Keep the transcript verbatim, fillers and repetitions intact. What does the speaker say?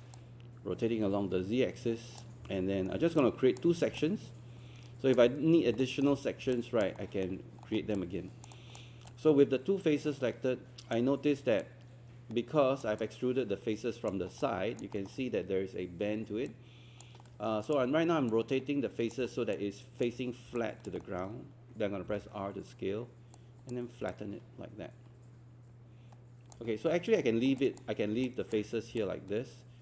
rotating along the z-axis, and then I'm just going to create two sections. So if I need additional sections, right, I can create them again. So with the two faces selected, I noticed that because I've extruded the faces from the side, you can see that there is a bend to it. Uh, so I'm, right now I'm rotating the faces so that it's facing flat to the ground. Then I'm going to press R to scale and then flatten it like that. Okay, so actually I can leave it, I can leave the faces here like this,